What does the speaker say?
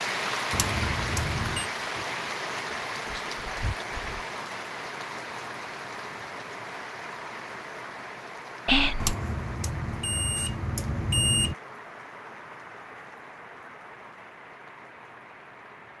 (no speech)